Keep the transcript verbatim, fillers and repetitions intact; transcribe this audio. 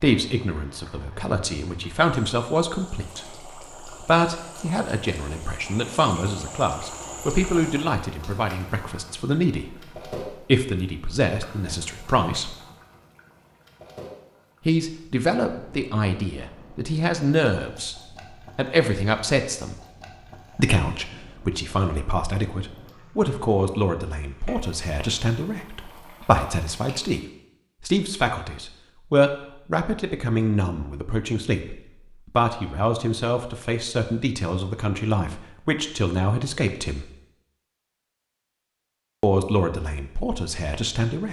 Dave's ignorance of the locality in which he found himself was complete, but he had a general impression that farmers as a class were people who delighted in providing breakfasts for the needy, if the needy possessed the necessary price. He's developed the idea that he has nerves, and everything upsets them. The couch, which he finally passed adequate, would have caused Laura Delane Porter's hair to stand erect, but it satisfied Steve. Steve's faculties were rapidly becoming numb with approaching sleep, but he roused himself to face certain details of the country life, which till now had escaped him. Caused Laura Delane Porter's hair to stand erect.